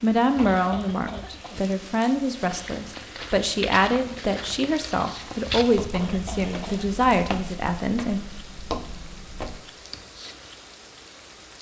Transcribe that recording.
Madame Morel remarked that her friend was restless, but she added that she herself had always been concealing the desire to visit Athens,